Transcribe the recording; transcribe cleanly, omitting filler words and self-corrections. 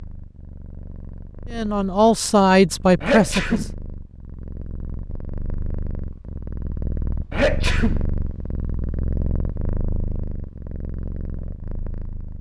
And on all sides by precipice.